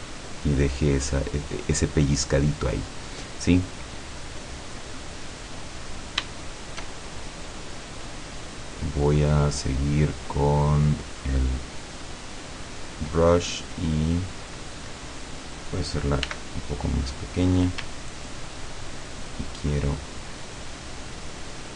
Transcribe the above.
y deje ese pellizcadito ahí, ¿sí? Voy a seguir con el brush y voy a hacerla un poco más pequeña y quiero